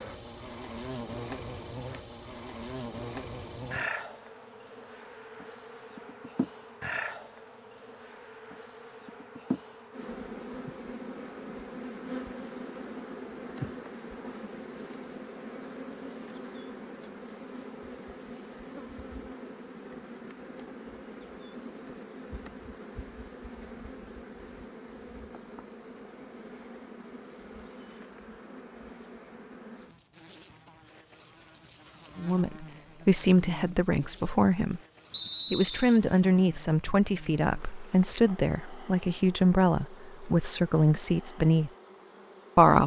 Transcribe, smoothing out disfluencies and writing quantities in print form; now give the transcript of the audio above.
Woman who seemed to head the ranks before him. It was trimmed underneath some 20 feet up and stood there like a huge umbrella with circling seats beneath. Far off